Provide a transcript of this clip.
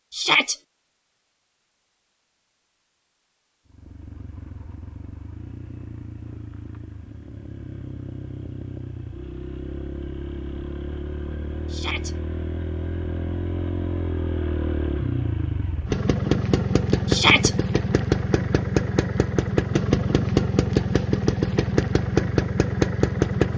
Shit! Shit! Shit!